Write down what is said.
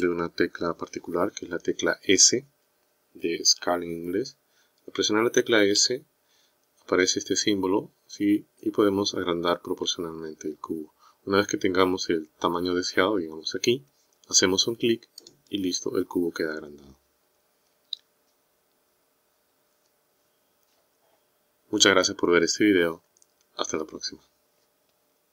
de una tecla particular, que es la tecla S de escala en inglés. Al presionar la tecla S aparece este símbolo, ¿sí? Y podemos agrandar proporcionalmente el cubo. Una vez que tengamos el tamaño deseado, digamos aquí, hacemos un clic y listo, el cubo queda agrandado. Muchas gracias por ver este video. Hasta la próxima.